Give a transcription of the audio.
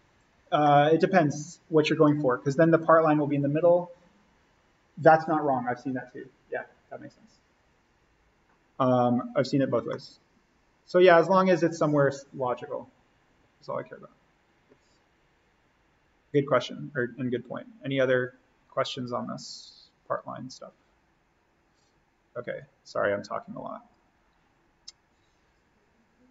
It depends what you're going for, because then the part line will be in the middle. That's not wrong. I've seen that too. Yeah, that makes sense. I've seen it both ways. So yeah, as long as it's somewhere logical, that's all I care about. Good question, and good point. Any other questions on this part line stuff? Okay, sorry, I'm talking a lot.